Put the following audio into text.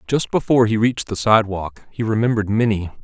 Just before he reached the sidewalk, he remembered Minnie.